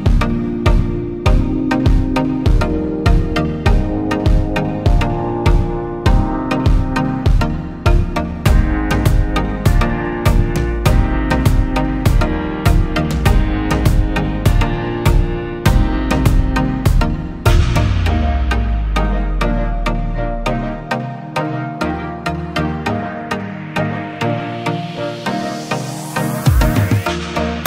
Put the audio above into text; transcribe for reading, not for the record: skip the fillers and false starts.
(no speech)